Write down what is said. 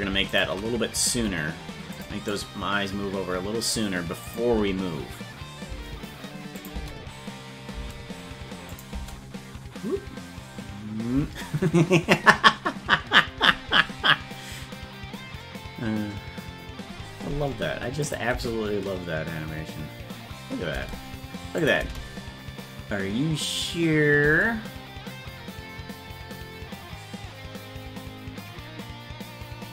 We're going to make that a little bit sooner. Make those eyes move over a little sooner before we move. I love that. I just absolutely love that animation. Look at that. Look at that. Are you sure?